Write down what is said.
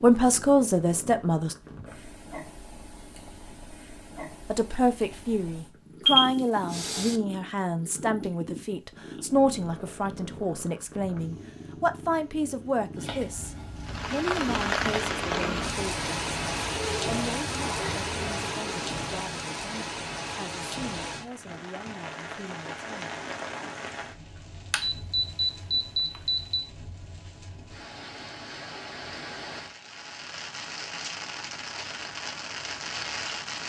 When Pascosa, their stepmother, at a perfect fury, crying aloud, wringing her hands, stamping with her feet, snorting like a frightened horse, and exclaiming, "What fine piece of work is this?" Many a man praises the way he plays things, and no part that brings advantage of rather than as a senior person of the young man and female return.